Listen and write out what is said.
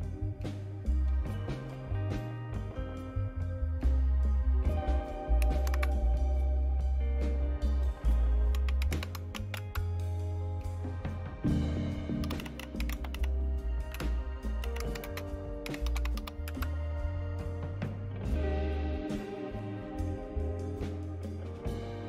(no speech)